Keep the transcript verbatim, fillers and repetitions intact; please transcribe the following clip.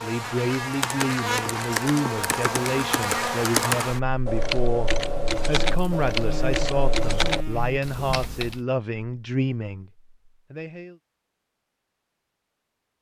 lay bravely gleaming in the womb of desolation there was never man before. As comradeless I sought them, lion-hearted, loving, dreaming, and they hailed